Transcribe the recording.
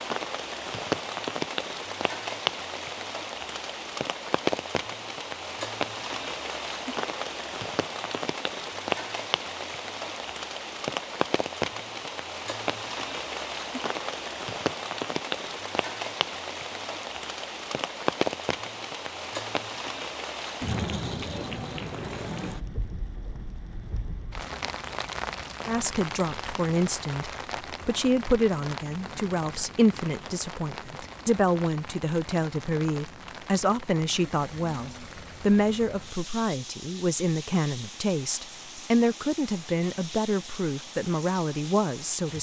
Ask had dropped for an instant, but she had put it on again, to Ralph's infinite disappointment. Isabelle went to the Hôtel de Paris as often as she thought well. The measure of propriety was in the canon of taste, and there couldn't have been a better proof that morality was, so to